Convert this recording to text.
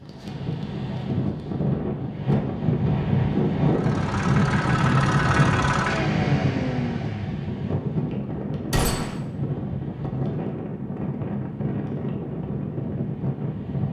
(no speech)